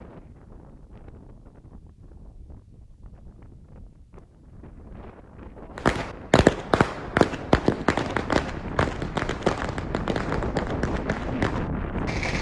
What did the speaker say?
(no speech)